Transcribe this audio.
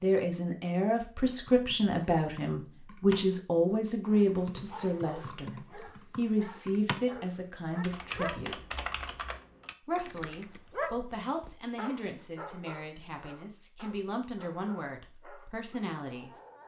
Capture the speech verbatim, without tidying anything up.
There is an air of prescription about him, which is always agreeable to Sir Leicester. He receives it as a kind of tribute. Roughly, both the helps and the hindrances to married happiness can be lumped under one word: personalities.